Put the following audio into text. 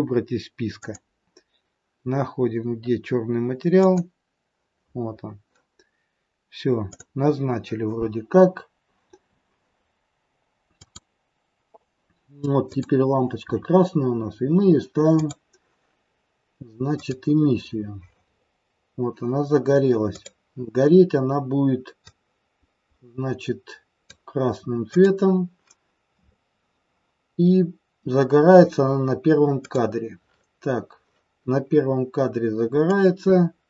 выбрать из списка. Находим, где черный материал. Вот он. Все, назначили вроде как. Вот теперь лампочка красная у нас, и мы ее ставим, значит, эмиссию. Вот она загорелась. Гореть она будет, значит, красным цветом. И загорается она на первом кадре. Так, на первом кадре загорается.